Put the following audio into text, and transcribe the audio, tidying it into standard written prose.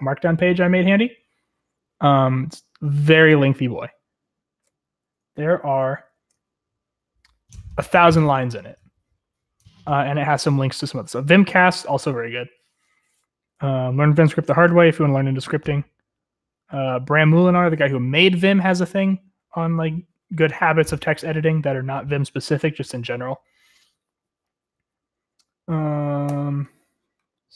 markdown page I made handy. It's very lengthy, boy. There are 1,000 lines in it. And it has some links to some other stuff. Vimcast, also very good. Learn Vim script the hard way if you want to learn into scripting. Bram Moolenaar, the guy who made Vim, has a thing on like good habits of text editing that are not Vim specific, just in general.